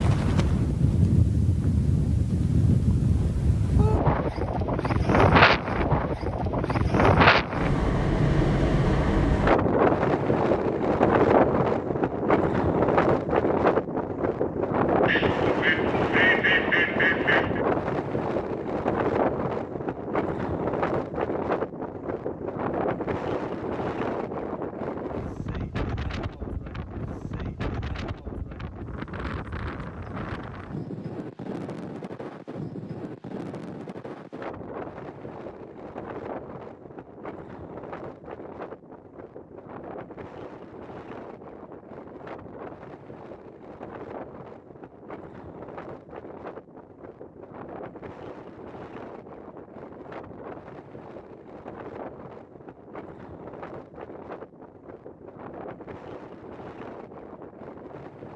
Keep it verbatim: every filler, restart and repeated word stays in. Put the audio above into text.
(no speech)